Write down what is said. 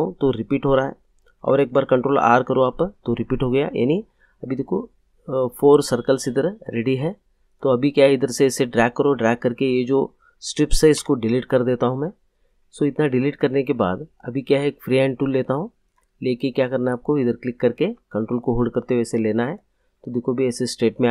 तो रिपीट हो रहा है, और एक बार कंट्रोल R करो आप तो रिपीट हो गया। यानी अभी देखो 4 सर्कल्स इधर रेडी है। तो अभी क्या है, इधर से इसे ड्रैग करो, ड्रैग करके ये जो स्ट्रिप्स है इसको डिलीट कर देता हूँ मैं। सो इतना डिलीट करने के बाद अभी क्या है, एक फ्री हैंड टूल लेता हूँ, लेके क्या करना है आपको, इधर क्लिक करके कंट्रोल को होल्ड करते हुए ऐसे लेना है। तो देखो भी ऐसे स्ट्रेट में